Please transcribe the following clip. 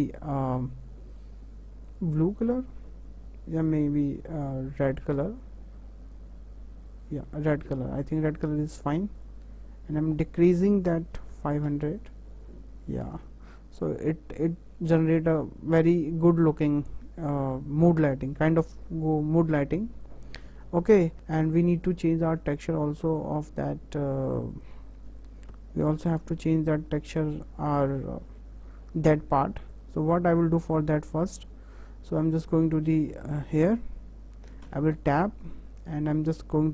blue color, yeah, maybe red color. Yeah, red color. I think red color is fine, and I'm decreasing that 500. Yeah, so it generate a very good looking mood lighting, kind of mood lighting. Okay, and we need to change our texture also of that. We also have to change that texture or that part. So what I will do for that first, so I'm just going to the here, I will tap, and I'm just going